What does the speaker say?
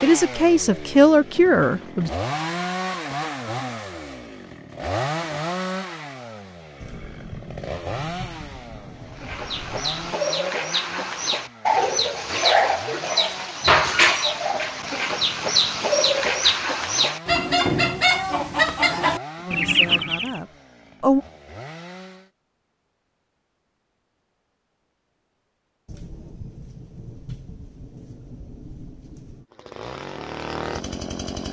It is a case of kill or cure. Oh.